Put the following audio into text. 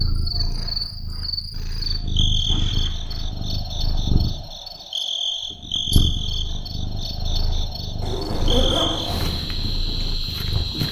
(no speech)